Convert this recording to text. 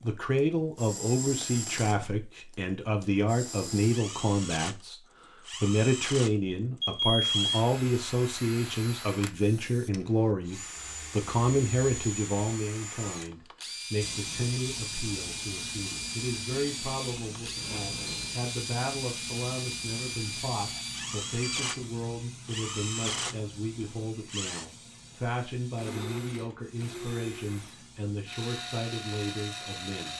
The cradle of oversea traffic and of the art of naval combats, the Mediterranean, apart from all the associations of adventure and glory, the common heritage of all mankind, make the tender appeal to a feeling. It is very probable that, had the Battle of Salamis never been fought, the face of the world would have been much as we behold it now, fashioned by the mediocre inspiration and the short-sighted labors of men.